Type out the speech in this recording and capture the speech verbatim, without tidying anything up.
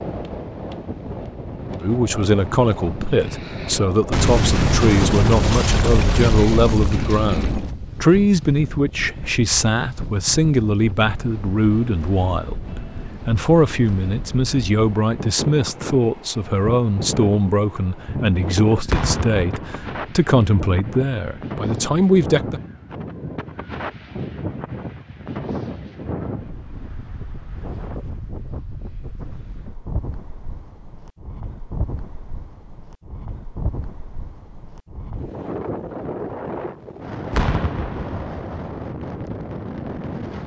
which was in a conical pit, so that the tops of the trees were not much above the general level of the ground. Trees beneath which she sat were singularly battered, rude and wild, and for a few minutes Missus Yeobright dismissed thoughts of her own storm-broken and exhausted state to contemplate there. By the time we've decked the...